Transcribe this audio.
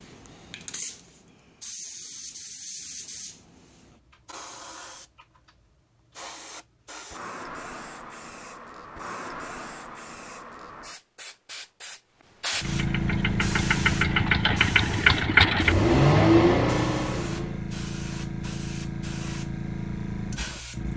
(no speech)